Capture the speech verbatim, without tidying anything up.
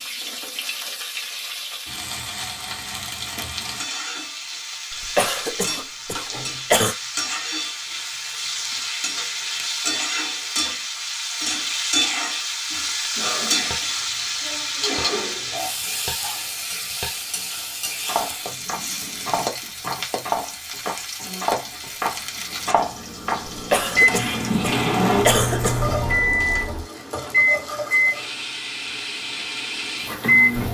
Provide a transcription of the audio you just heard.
(no speech)